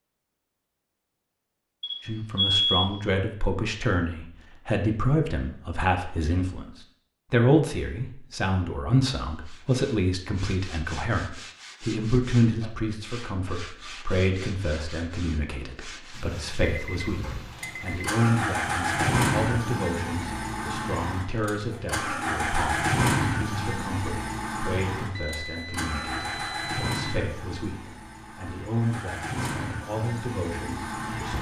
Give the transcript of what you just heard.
From a strong dread of popish tyranny had deprived him of half his influence. Their old theory, sound or unsound, was at least complete and coherent. He importuned his priests for comfort, prayed, confessed, and communicated, but his faith was weak, and the own factions, all his devotions, the strong terrors of death were upon him. Priests for comfort, prayed, confessed, and communicated, but his faith was weak, and the own factions, all his devotions,